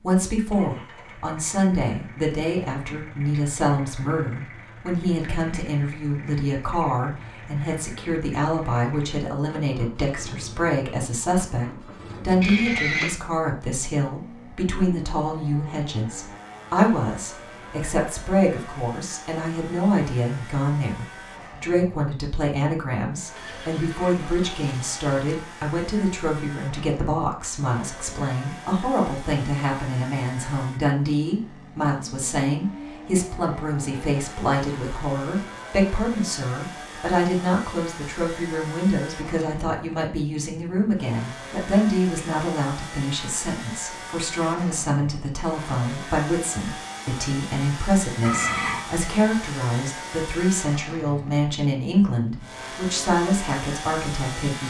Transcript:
Once before, on Sunday, the day after Nita Selim's murder, when he had come to interview Lydia Carr and had secured the alibi which had eliminated Dexter Sprague as a suspect, Dundee had driven his car up this hill between the tall yew hedges. I was, except Sprague, of course, and I had no idea he'd gone there. Drake wanted to play anagrams, and before the bridge game started, I went to the trophy room to get the box, Miles explained. A horrible thing to happen in a man's home, Dundee, Miles was saying, his plump rosy face blighted with horror. Beg pardon, sir, but I did not close the trophy room windows because I thought you might be using the room again. But Dundee was not allowed to finish his sentence, for Strong was summoned to the telephone by Whitson. Ity and impressiveness, as characterized the 3-century-old mansion in England which Silas Hackett's architect had